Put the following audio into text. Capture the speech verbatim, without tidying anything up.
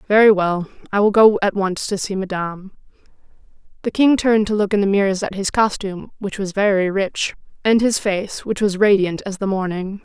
Very well, I will go at once to see Madame. The king turned to look in the mirrors at his costume, which was very rich, and his face, which was radiant as the morning.